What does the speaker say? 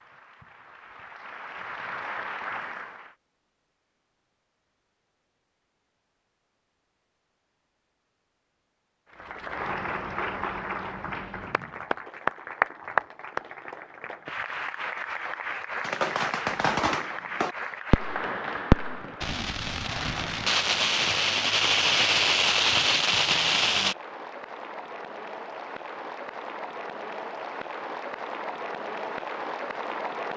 (no speech)